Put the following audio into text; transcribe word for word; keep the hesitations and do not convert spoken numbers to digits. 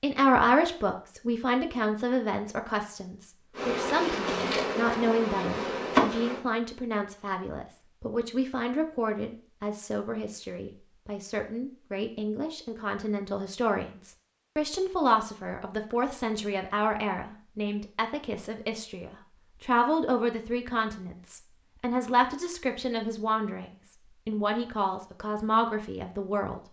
In our Irish books we find accounts of events or customs, which some people, not knowing better, would be inclined to pronounce fabulous, but which we find recorded as sober history by certain great English and continental historians. A Christian philosopher of the fourth century of our era, named Ethicus of Istria, travelled over the three continents, and has left a description of his wanderings in what he calls a Cosmography of the World.